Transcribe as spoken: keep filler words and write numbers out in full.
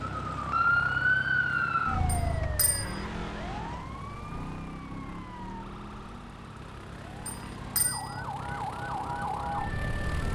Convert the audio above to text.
(no speech)